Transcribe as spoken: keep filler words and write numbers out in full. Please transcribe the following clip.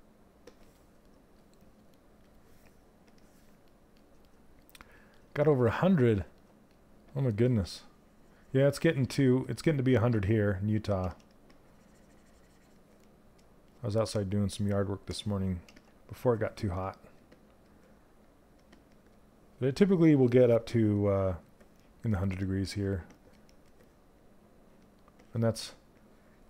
Got over a hundred. Oh my goodness. Yeah, it's getting to it's getting to be a hundred here in Utah. I was outside doing some yard work this morning before it got too hot. But it typically will get up to uh, in the hundred degrees here, and that's